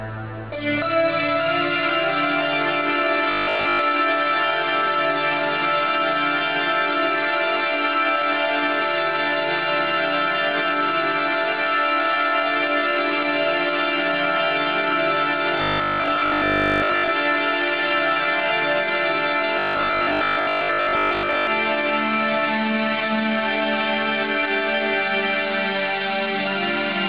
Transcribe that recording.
(no speech)